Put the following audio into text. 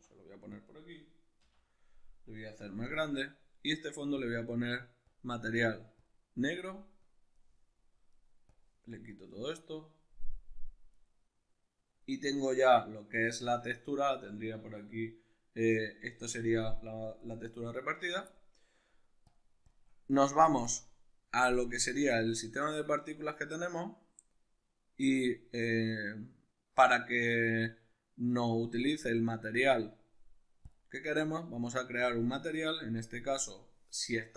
Se lo voy a poner por aquí. Lo voy a hacer más grande. Y este fondo le voy a poner material negro. Le quito todo esto. Y tengo ya lo que es la textura. La tendría por aquí. Esto sería la textura repartida. Nos vamos a lo que sería el sistema de partículas que tenemos. Y para que nos utilice el material que queremos, vamos a crear un material. En este caso, si está